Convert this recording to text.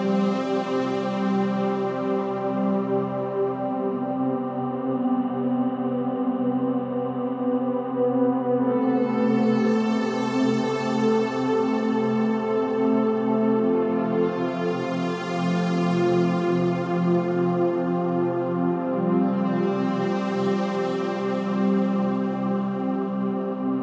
(no speech)